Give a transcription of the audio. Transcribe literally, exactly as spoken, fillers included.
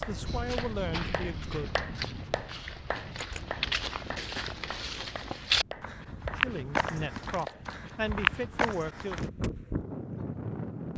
The squire will learn to be a good. Shillings net profit, and be fit for work till